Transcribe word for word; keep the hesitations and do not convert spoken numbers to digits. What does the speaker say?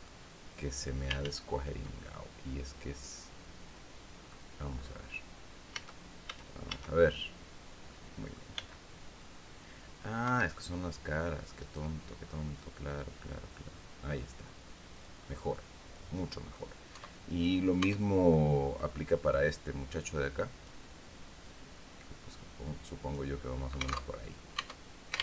que se me ha descuajeringado. Y es que es... Vamos a ver. Vamos a ver. Muy bien. Ah, es que son las caras. Qué tonto, qué tonto. Claro, claro, claro. Ahí está. Mejor. Mucho mejor. Y lo mismo aplica para este muchacho de acá. Pues, supongo yo que va más o menos por ahí.